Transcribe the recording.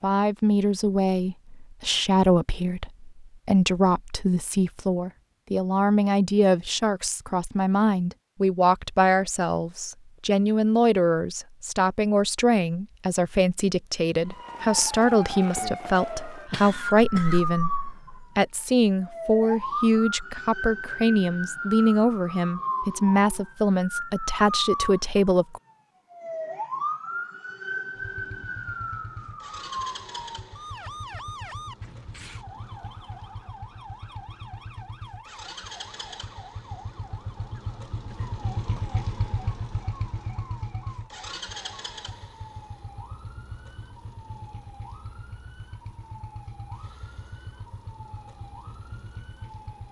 5 meters away, a shadow appeared and dropped to the seafloor. The alarming idea of sharks crossed my mind. We walked by ourselves, genuine loiterers, stopping or straying as our fancy dictated. How startled he must have felt, how frightened even, at seeing 4 huge copper craniums leaning over him. Its massive filaments attached it to a table of